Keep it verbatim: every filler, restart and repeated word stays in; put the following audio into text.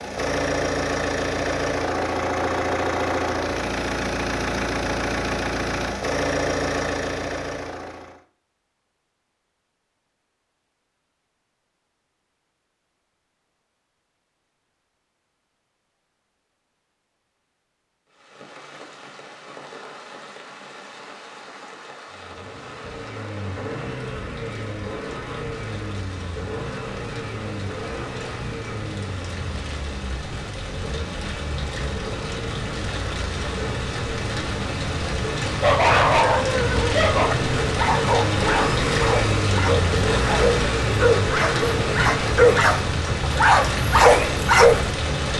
(no speech)